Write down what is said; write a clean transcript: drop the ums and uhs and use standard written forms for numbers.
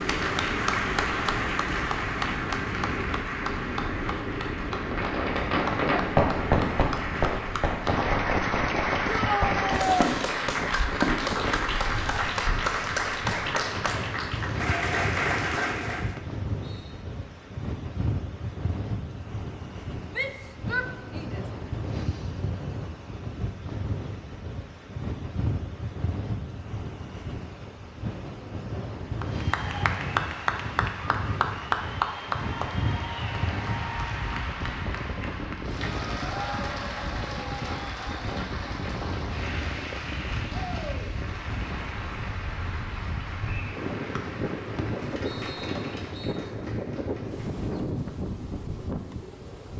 (no speech)